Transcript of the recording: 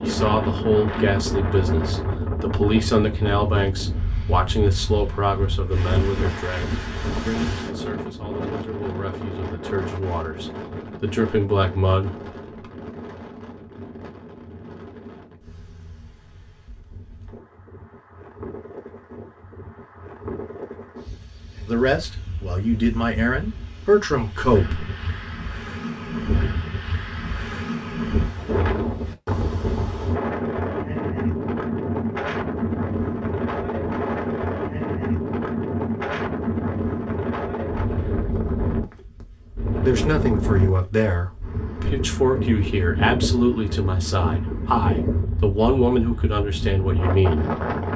He saw the whole ghastly business, the police on the canal banks, watching the slow progress of the men with their drags, bringing to the surface all the miserable refuse of the turgid waters, the dripping black mud, the rest, while you did my errand, Bertram Cope. There's nothing for you up there. Pitchfork you here, absolutely to my side. I, the one woman who could understand what you mean.